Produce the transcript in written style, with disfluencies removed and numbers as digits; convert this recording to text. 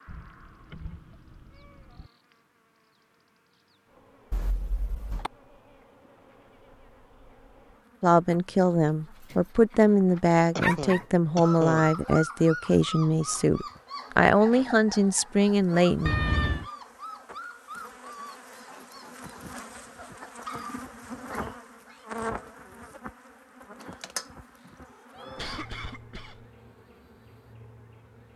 Club and kill them, or put them in the bag and take them home alive as the occasion may suit. I only hunt in spring and Layton.